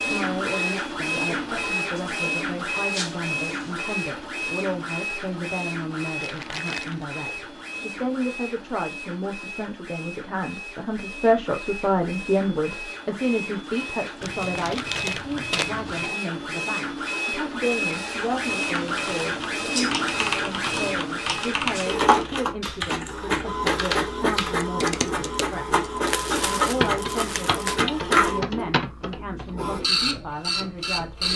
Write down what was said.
will all help, so the bearing on the murder is perhaps indirect. The scaling the feathered tribes for more substantial game was at hand. The hunter's first shots were fired into the underwood. As soon as his feet touched the solid ice, he seized the wagon and made for the bank. The Patagonian, welcome to his sword, his courage, pure impudence, with a trusted word, sounded more than he could express. And all eyes centred on the small family of men encamped in the rocky viewfire 100 yards from